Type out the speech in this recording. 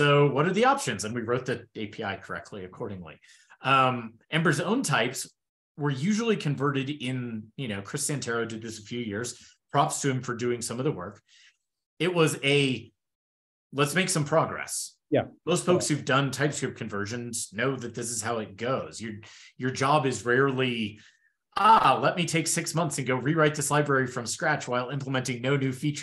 So what are the options? And we wrote the API correctly accordingly. Ember's own types were usually converted in, Chris Santero did this a few years. Props to him for doing some of the work. It was let's make some progress. Yeah. Most folks who've done TypeScript conversions know that this is how it goes. Your job is rarely, let me take 6 months and go rewrite this library from scratch while implementing no new features.